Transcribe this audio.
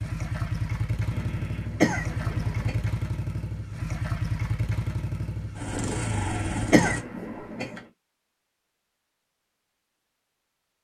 (no speech)